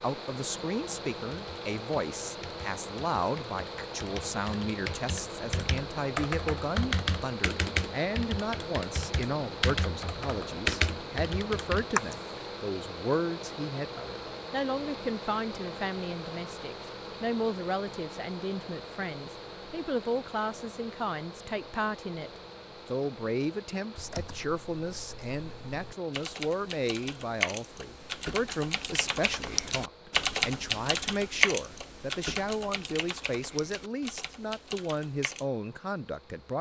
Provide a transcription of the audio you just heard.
Out of the screen speaker, a voice, as loud by actual sound meter tests as an anti-vehicle gun, thundered. And not once, in all Bertram's apologies, had he referred to them, those words he had uttered. No longer confined to the family and domestics, no more the relatives and intimate friends, people of all classes and kinds take part in it. Though brave attempts at cheerfulness and naturalness were made by all three, Bertram especially talked, and tried to make sure that the shadow on Billy's face was at least not the one his own conduct had brought